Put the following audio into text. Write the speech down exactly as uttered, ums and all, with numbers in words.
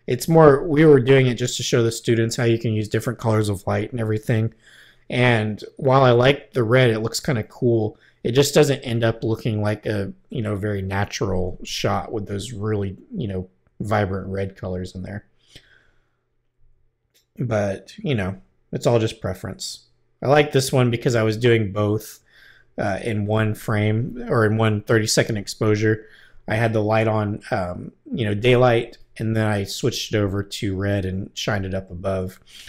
It's more, we were doing it just to show the students how you can use different colors of light and everything. And while I like the red, it looks kind of cool. It just doesn't end up looking like a, you know, very natural shot with those really, you know, vibrant red colors in there. But, you know, it's all just preference. I like this one because I was doing both uh, in one frame, or in one thirty second exposure. I had the light on, um, you know, daylight, and then I switched it over to red and shined it up above.